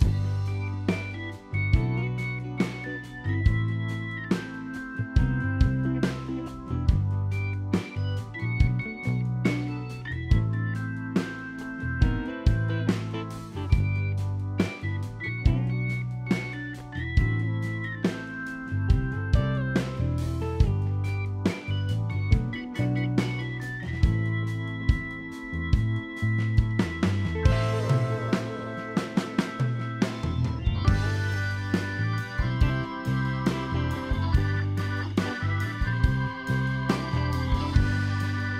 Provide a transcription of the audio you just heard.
(no speech)